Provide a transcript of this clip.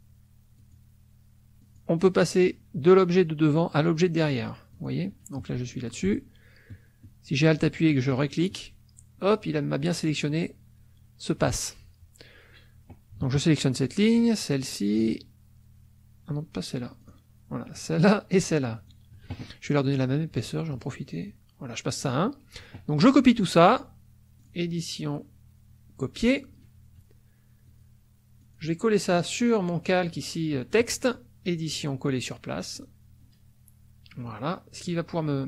on peut passer de l'objet de devant à l'objet de derrière. Vous voyez? Donc là je suis là-dessus. Si j'ai Alt appuyé et que je reclique, hop, il m'a bien sélectionné ce pass. Donc je sélectionne cette ligne, celle-ci, ah non pas celle-là, voilà, celle-là et celle-là. Je vais leur donner la même épaisseur, je vais en profiter. Voilà, je passe ça à 1. Donc je copie tout ça, édition, copier. Je vais coller ça sur mon calque ici, texte, édition, coller sur place. Voilà, ce qui va pouvoir me